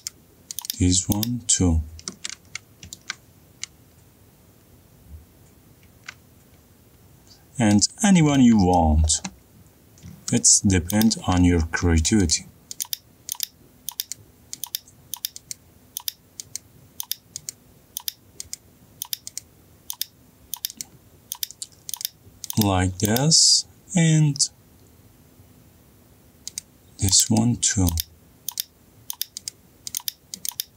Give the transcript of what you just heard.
This one, 2. And anyone you want. It depends on your creativity. Like this, and this one too.